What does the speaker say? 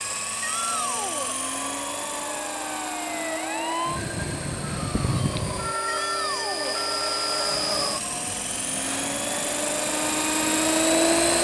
(no speech)